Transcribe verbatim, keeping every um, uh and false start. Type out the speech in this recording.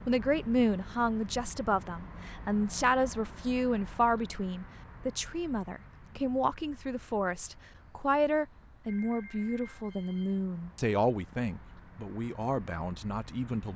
when the great moon hung just above them, and shadows were few and far between, the Tree Mother came walking through the forest, quieter and more beautiful than the moon. Say all we think, but we are bound not even to